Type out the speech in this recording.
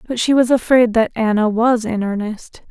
but she was afraid that Anna was in earnest.